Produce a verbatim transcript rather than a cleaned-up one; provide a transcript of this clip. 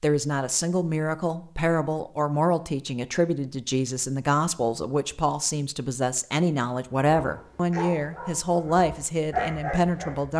There is not a single miracle, parable, or moral teaching attributed to Jesus in the Gospels of which Paul seems to possess any knowledge whatever. One year, his whole life is hid in impenetrable darkness.